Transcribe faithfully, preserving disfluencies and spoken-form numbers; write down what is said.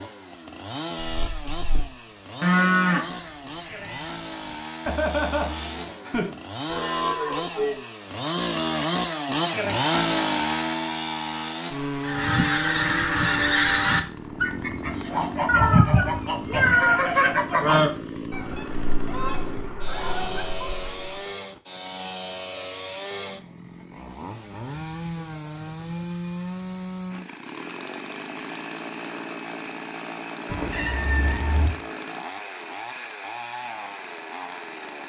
Right.